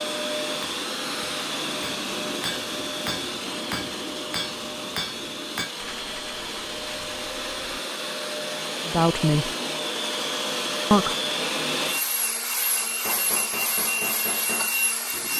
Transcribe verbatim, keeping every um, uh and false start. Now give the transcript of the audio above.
About me. Fuck.